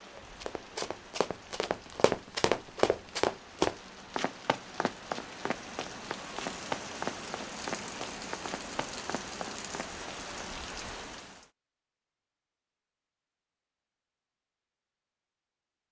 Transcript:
(no speech)